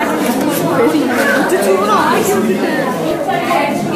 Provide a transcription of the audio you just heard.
(no speech)